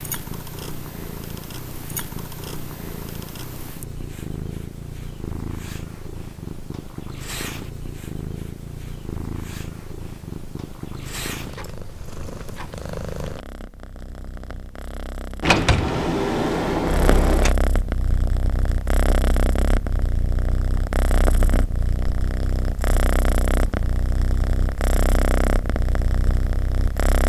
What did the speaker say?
(no speech)